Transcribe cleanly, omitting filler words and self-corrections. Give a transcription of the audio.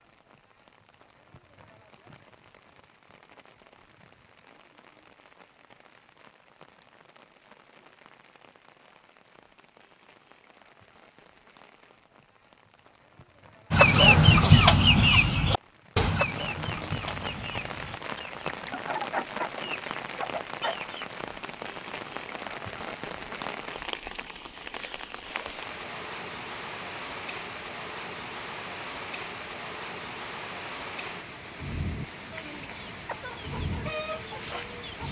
(no speech)